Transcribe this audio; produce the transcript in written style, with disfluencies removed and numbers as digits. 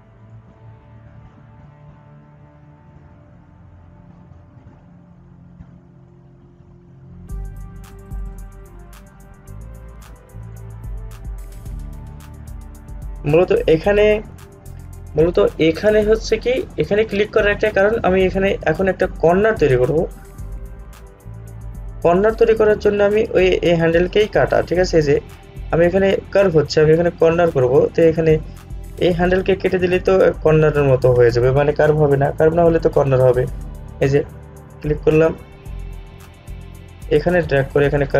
মূলত এখানে হচ্ছে কি, এখানে ক্লিক করার একটা কারণ, আমি এখানে এখন একটা কর্নার তৈরি করব। কর্নার তৈরি করার জন্য আমি ওই এই হ্যান্ডেলকেই কাটা, ঠিক আছে। এই যে আমি এখানে কার্ভ হচ্ছে, আমি এখানে কর্নার করব, তো এখানে এই হ্যান্ডেলকে কেটে দিলে তো কর্নারের মতো হয়ে যাবে, মানে কার্ভ হবে না, কার্ভ না হলে তো কর্নার হবে। এই যে ক্লিক করলাম, এখানে ড্র্যাগ করে এখানে